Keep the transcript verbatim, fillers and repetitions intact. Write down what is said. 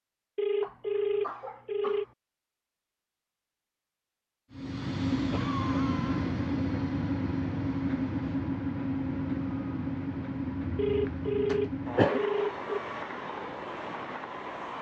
(no speech)